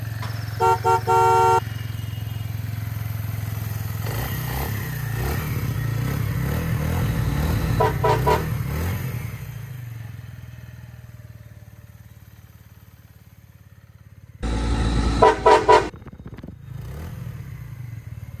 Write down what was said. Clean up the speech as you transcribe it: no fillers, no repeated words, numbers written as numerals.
(no speech)